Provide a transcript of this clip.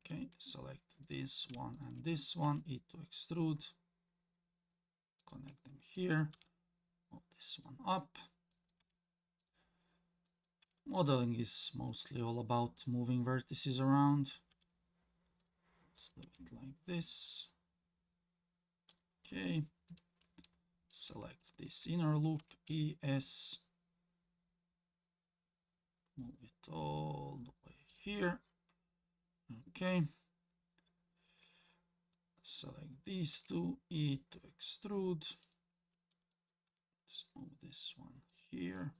Okay, select this one and this one, E to extrude, connect them here, move this one up. Modeling is mostly all about moving vertices around. Let's do it like this. Okay, select this inner loop, ES, move it all the way here. Okay, select these two, E to extrude. Let's move this one here.